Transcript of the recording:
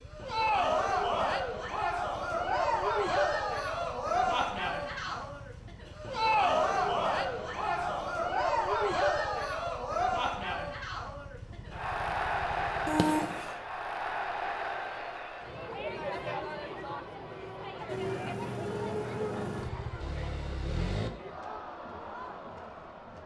(no speech)